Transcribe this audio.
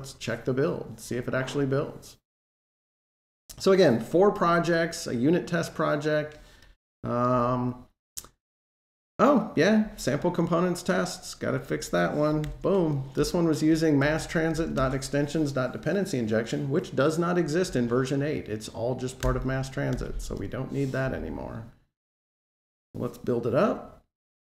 Let's check the build, see if it actually builds. So again, 4 projects, a unit test project. Oh yeah, sample components tests, got to fix that one. Boom. This one was using masstransit.extensions.dependency injection, which does not exist in version 8. It's all just part of mass transit, so we don't need that anymore. Let's build it up.